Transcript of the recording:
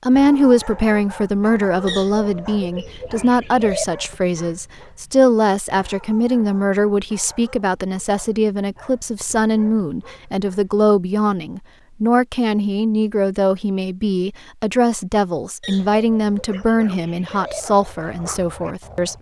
A man who is preparing for the murder of a beloved being does not utter such phrases. Still less, after committing the murder, would he speak about the necessity of an eclipse of sun and moon, and of the globe yawning. Nor can he, Negro though he may be, address devils, inviting them to burn him in hot sulphur, and so forth.